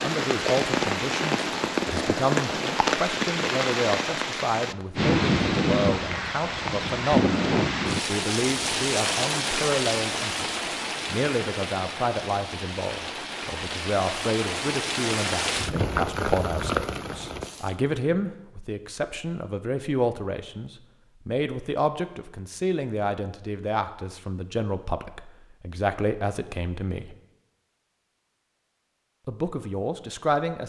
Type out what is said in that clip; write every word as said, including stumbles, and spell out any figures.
Under these altered conditions, it has become questioned whether they are justified in withholding from the world an account of a phenomenon which we believe to be of unparalleled interest, merely because our private life is involved, or because we are afraid of ridicule and doubt being cast upon our statements. I give it him, with the exception of a very few alterations, made with the object of concealing the identity of the actors from the general public, exactly as it came to me. A book of yours describing a